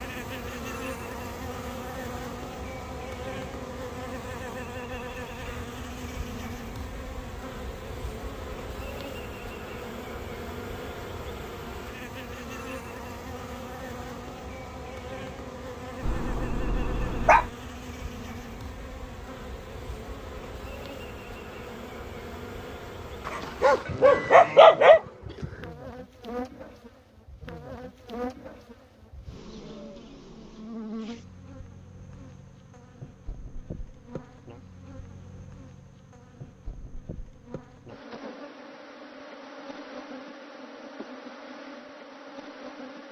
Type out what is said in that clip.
(no speech)